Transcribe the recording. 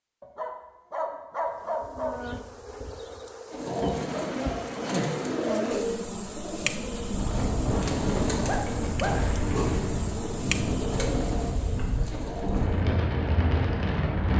(no speech)